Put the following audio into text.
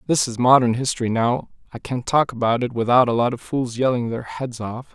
This is modern history now. I can't talk about it without a lot of fools yelling their heads off.